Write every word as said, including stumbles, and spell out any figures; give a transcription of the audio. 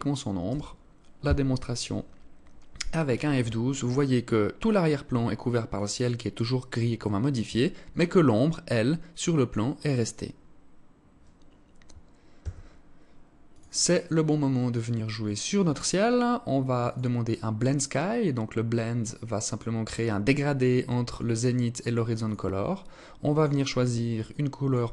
mon son ombre, la démonstration avec un F douze. Vous voyez que tout l'arrière-plan est couvert par le ciel qui est toujours gris et qu'on va modifier, mais que l'ombre, elle, sur le plan est restée. C'est le bon moment de venir jouer sur notre ciel. On va demander un blend sky, donc le blend va simplement créer un dégradé entre le zénith et l'horizon color. On va venir choisir une couleur